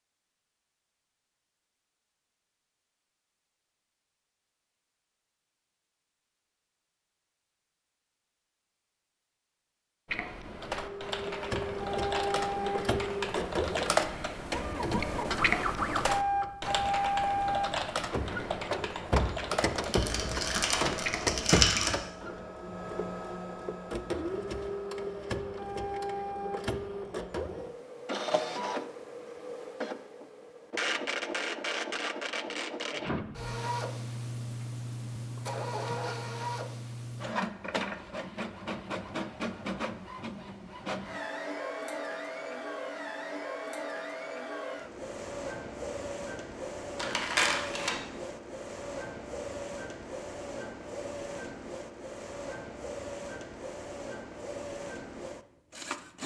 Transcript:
(no speech)